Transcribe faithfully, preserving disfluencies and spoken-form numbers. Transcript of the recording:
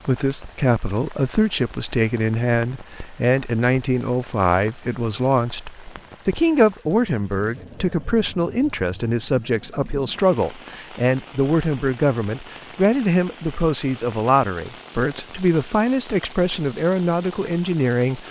With this capital, a third ship was taken in hand, and in nineteen oh five it was launched. The King of Württemberg took a personal interest in his subjects' uphill struggle, and the Württemberg government granted him the proceeds of a lottery for it to be the finest expression of aeronautical engineering